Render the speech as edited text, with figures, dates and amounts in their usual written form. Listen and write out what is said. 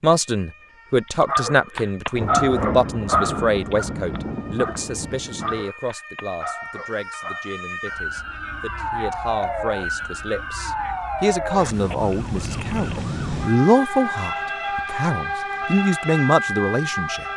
Marston, who had tucked his napkin between two of the buttons of his frayed waistcoat, looked suspiciously across the glass with the dregs of the gin and bitters that he had half raised to his lips. "He is a cousin of old Mrs. Carroll. Lawful heart, the Carrolls didn't used to make much of the relationship.